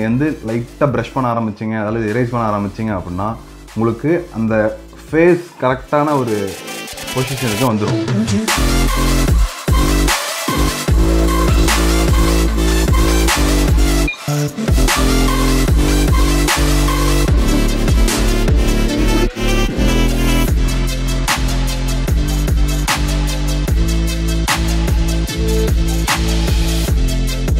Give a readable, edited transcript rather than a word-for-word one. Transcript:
வந்து லைட்டாக ப்ரஷ் பண்ண ஆரம்பிச்சிங்க அதாவது எரேஸ் பண்ண ஆரம்பிச்சிங்க அப்படின்னா உங்களுக்கு அந்த ஃபேஸ் கரெக்டான ஒரு பொசிஷனுக்கு வந்துடும்.